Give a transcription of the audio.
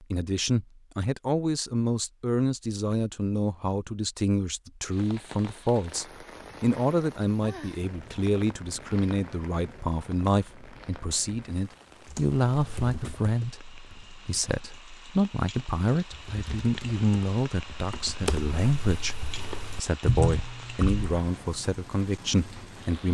In addition, I had always a most earnest desire to know how to distinguish the true from the false, in order that I might be able clearly to discriminate the right path in life and proceed in it. "You laugh like a friend," he said, "not like a pirate." "I didn't even know that ducks had a language," said the boy, and he ground for settled conviction, and we